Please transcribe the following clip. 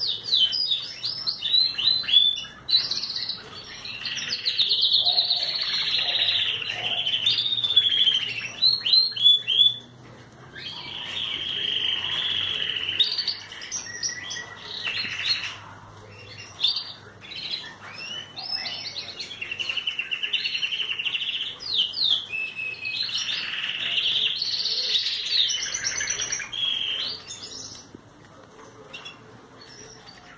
(no speech)